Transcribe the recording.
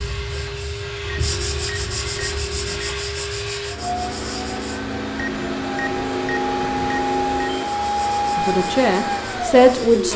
Sedgewood